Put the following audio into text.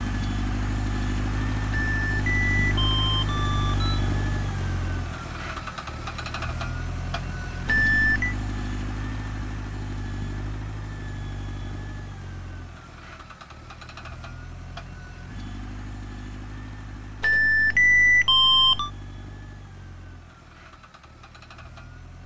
(no speech)